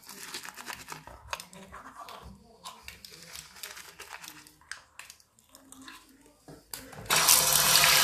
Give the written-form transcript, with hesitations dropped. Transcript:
(no speech)